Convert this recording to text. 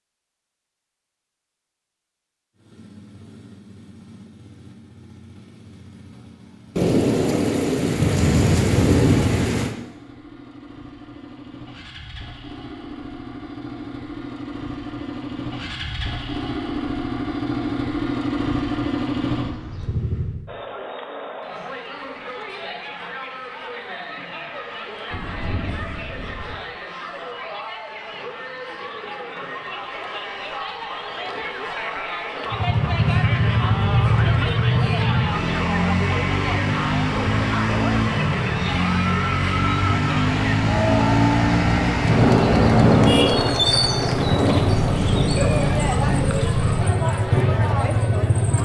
(no speech)